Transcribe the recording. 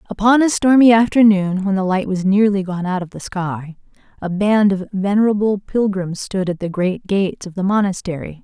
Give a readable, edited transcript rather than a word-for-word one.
Upon a stormy afternoon, when the light was nearly gone out of the sky, a band of venerable pilgrims stood at the great gates of the monastery.